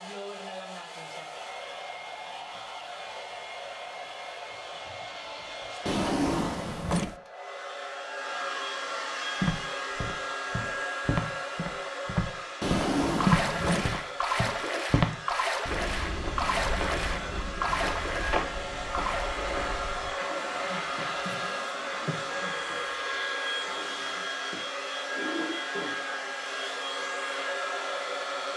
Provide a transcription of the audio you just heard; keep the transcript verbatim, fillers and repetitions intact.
Blower na lang natin siya.